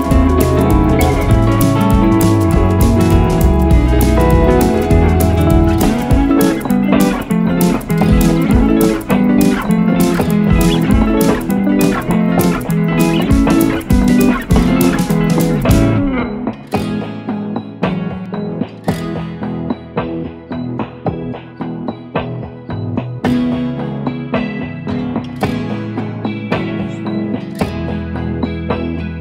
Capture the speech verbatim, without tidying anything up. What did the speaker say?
(no speech)